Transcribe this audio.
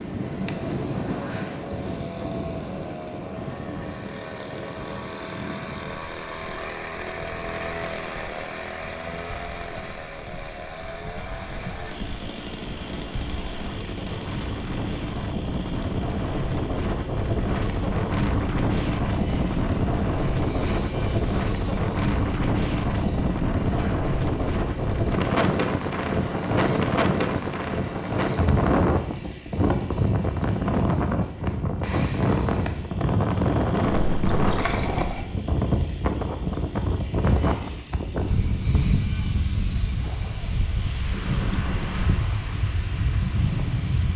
(no speech)